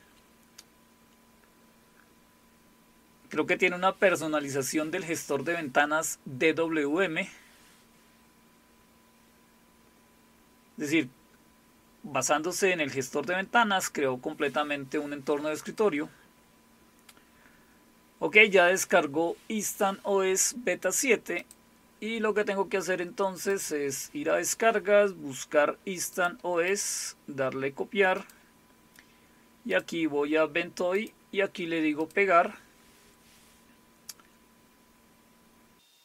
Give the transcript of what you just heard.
Creo que tiene una personalización del gestor de ventanas DWM. Es decir, basándose en el gestor de ventanas, creó completamente un entorno de escritorio. Ok, ya descargó InstantOS Beta 7. Y lo que tengo que hacer entonces es ir a descargas, buscar InstantOS, darle copiar. Y aquí voy a Ventoy y aquí le digo pegar.